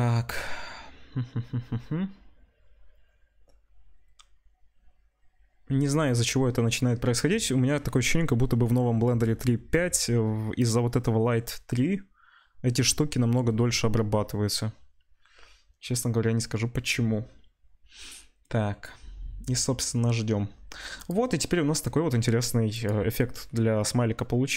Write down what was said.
Так. Не знаю, из-за чего это начинает происходить. У меня такое ощущение, как будто бы в новом блендере 3.5 из-за вот этого Light 3 эти штуки намного дольше обрабатываются. Честно говоря, не скажу почему. Так. И, собственно, ждем. Вот, и теперь у нас такой вот интересный эффект для смайлика получился.